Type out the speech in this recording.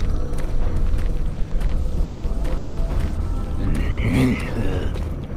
(no speech)